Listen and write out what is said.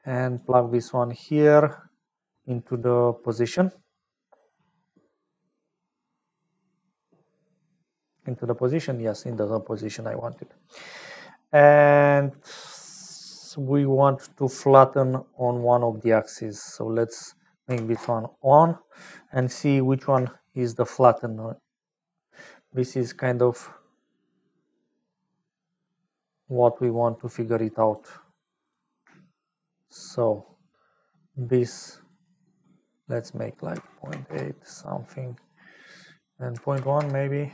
and plug this one here into the position. Into the position, yes, in the position I wanted. And we want to flatten on one of the axes, so let's make this one on and see which one is the flattener. This is kind of what we want to figure it out. So this, let's make like 0.8 something and 0.1 maybe.